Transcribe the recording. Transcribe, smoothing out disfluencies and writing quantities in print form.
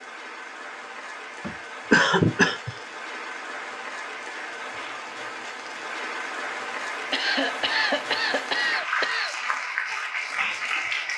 (no speech)